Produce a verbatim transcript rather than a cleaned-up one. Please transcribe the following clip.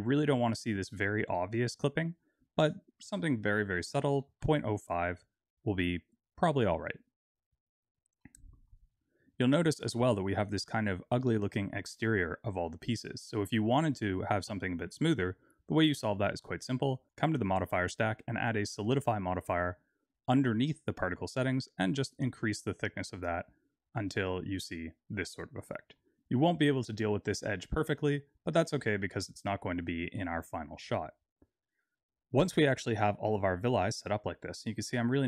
Really don't want to see this very obvious clipping, but something very, very subtle, zero point zero five, will be probably all right. You'll notice as well that we have this kind of ugly looking exterior of all the pieces. So if you wanted to have something a bit smoother, the way you solve that is quite simple. Come to the modifier stack and add a solidify modifier underneath the particle settings and just increase the thickness of that until you see this sort of effect. You won't be able to deal with this edge perfectly, but that's okay because it's not going to be in our final shot. Once we actually have all of our villi set up like this, you can see I'm really